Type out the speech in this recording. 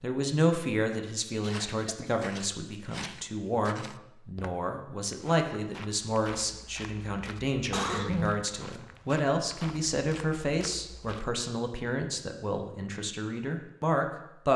There was no fear that his feelings towards the governess would become too warm, nor was it likely that Miss Morris should encounter danger in regards to her. What else can be said of her face or personal appearance that will interest a reader? Mark,